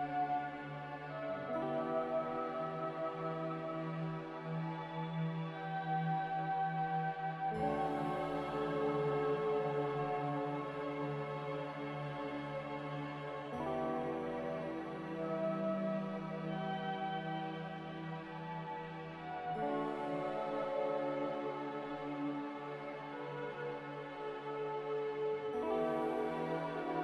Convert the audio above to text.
(no speech)